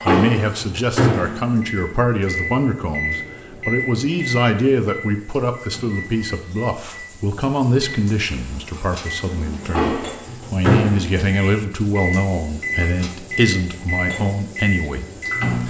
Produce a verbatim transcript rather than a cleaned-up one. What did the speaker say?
I may have suggested our coming to your party as the Bundercombes, but it was Eve's idea that we put up this little piece of bluff. We'll come on this condition, Mister Parker suddenly returned. My name is getting a little too well known, and it isn't my own anyway.